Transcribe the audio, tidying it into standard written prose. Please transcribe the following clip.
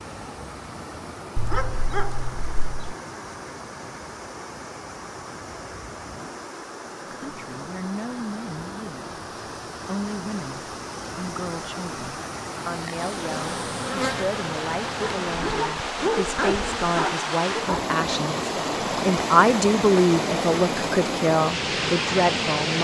Country where no men live, only women and girl children. On Male Young, he stood in the light with a lantern, his face gone as white with ashes. And I do believe if a look could kill, the dreadful